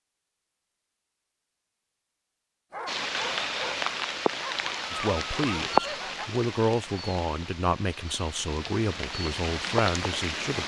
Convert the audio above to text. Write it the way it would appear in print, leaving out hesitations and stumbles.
Well pleased, when the girls were gone, did not make himself so agreeable to his old friend as he should have